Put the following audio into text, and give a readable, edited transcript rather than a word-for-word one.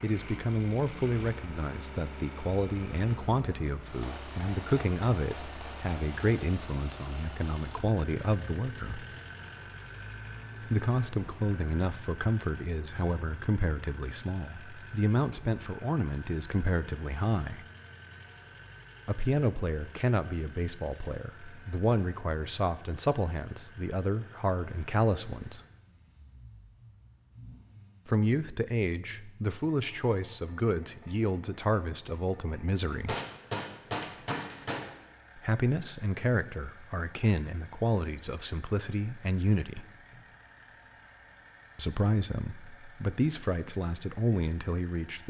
It is becoming more fully recognized that the quality and quantity of food and the cooking of it have a great influence on the economic quality of the worker. The cost of clothing enough for comfort is, however, comparatively small. The amount spent for ornament is comparatively high. A piano player cannot be a baseball player. The one requires soft and supple hands, the other hard and callous ones. From youth to age, the foolish choice of goods yields its harvest of ultimate misery. Happiness and character are akin in the qualities of simplicity and unity. Surprise him, but these frights lasted only until he reached the